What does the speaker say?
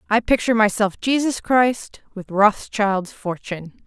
I picture myself Jesus Christ with Rothschild's fortune.